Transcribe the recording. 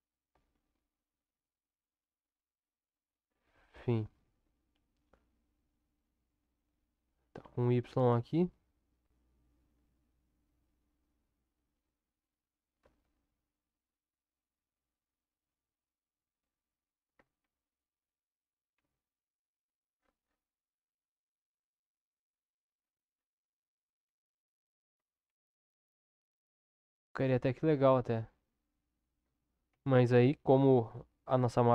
Enfim. Tá com Y aqui. Ficaria até que legal até. Mas aí, como a nossa